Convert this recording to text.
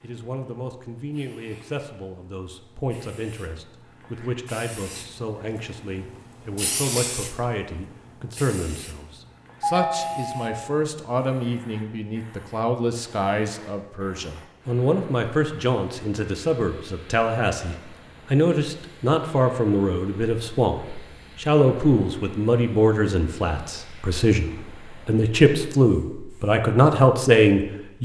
It is one of the most conveniently accessible of those points of interest with which guidebooks so anxiously and with so much propriety concern themselves. Such is my first autumn evening beneath the cloudless skies of Persia. On one of my first jaunts into the suburbs of Tallahassee, I noticed, not far from the road, a bit of swamp, shallow pools with muddy borders and flats, precision, and the chips flew, but I could not help saying,